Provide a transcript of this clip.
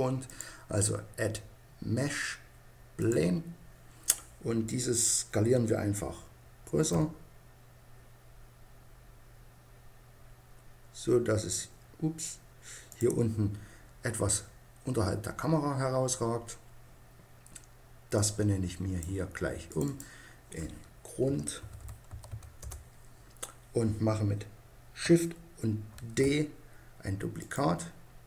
und also add mesh plane und dieses skalieren wir einfach größer, so dass es hier unten etwas unterhalb der Kamera herausragt. Das benenne ich mir hier gleich um in Grund und mache mit Shift und D ein Duplikat